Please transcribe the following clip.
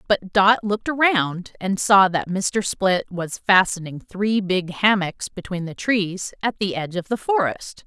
But Dot looked around and saw that Mr. Split was fastening 3 big hammocks between the trees at the edge of the forest.